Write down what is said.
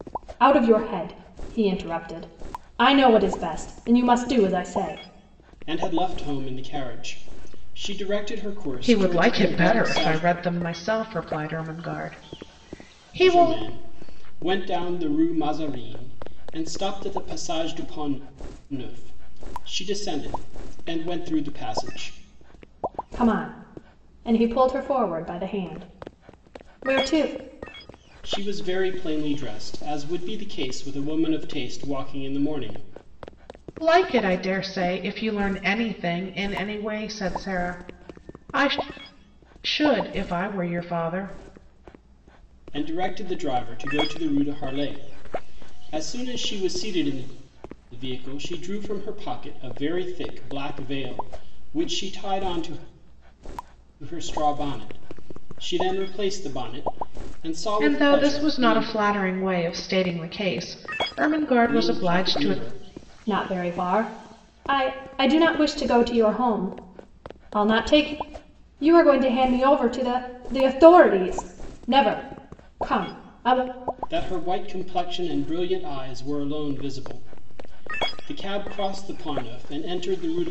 "Out of your head," he interrupted. "I know what is best, and you must do as I say." And had left home in the carriage. She directed her course. "He would like it better if I read them myself," replied Ermengarde. "He will..." Went down the Rue Mazarine and stopped at the Passage du Pont Neuf. She descended and went through the passage. "Come on," and he pulled her forward by the hand. "Where to?" She was very plainly dressed, as would be the case with a woman of taste walking in the morning. "Like it, I dare say, if you learn anything in any way," said Sarah. "I should, if I were your father." And directed the driver to go to the Rue de Harlay. As soon as she was seated in the vehicle, she drew from her pocket a very thick black veil, which she tied on to her straw bonnet. She then replaced the bonnet, and saw with pleasure... And though this was not a flattering way of stating the case, Ermengarde was obliged to... "Not very far. I do not wish to go to your home. I'll not take... You are going to hand me over to the authorities. Never. Come, I will..." That her white complexion and brilliant eyes were alone visible. The cab crossed the Pont Neuf and entered the Rue